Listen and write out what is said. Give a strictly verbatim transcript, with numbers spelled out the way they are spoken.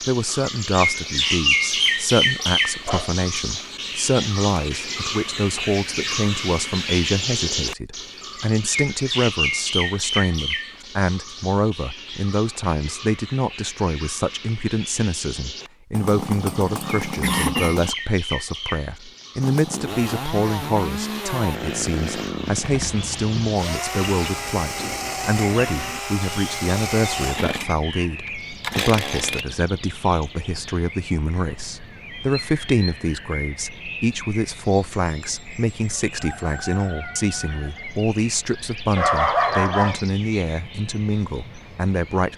There were certain dastardly deeds, certain acts of profanation, certain lies at which those hordes that came to us from Asia hesitated. An instinctive reverence still restrained them, and, moreover, in those times they did not destroy with such impudent cynicism, invoking the God of Christians in burlesque pathos of prayer. In the midst of these appalling horrors, time, it seems, has hastened still more on its bewildered flight, and already we have reached the anniversary of that foul deed, the blackest that has ever defiled the history of the human race. There are fifteen of these graves, each with its four flags, making sixty flags in all. Ceasingly, all these strips of bunting, they wanton in the air, intermingle, and their bright